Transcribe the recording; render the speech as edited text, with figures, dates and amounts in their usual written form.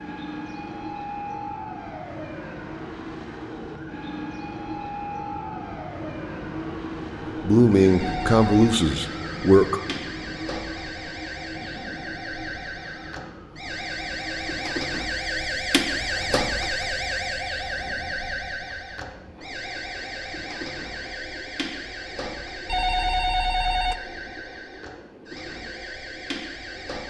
Blooming convolutions work.